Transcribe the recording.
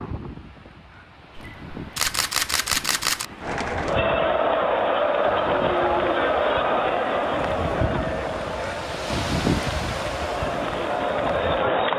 (no speech)